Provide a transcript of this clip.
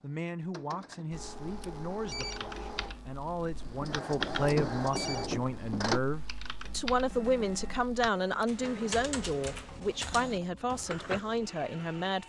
The man who walks in his sleep ignores the flesh and all its wonderful play of muscle, joint and nerve. To one of the women to come down and undo his own door, which Fanny had fastened behind her in her mad